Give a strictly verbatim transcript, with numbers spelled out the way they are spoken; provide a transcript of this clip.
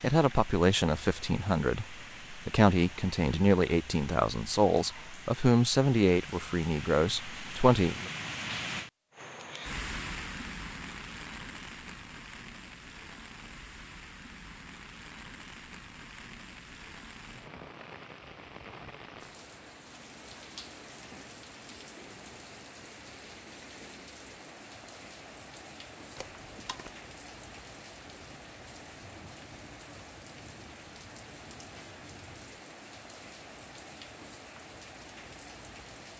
It had a population of fifteen hundred. The county contained nearly eighteen thousand souls, of whom seventy-eight were free Negroes, twenty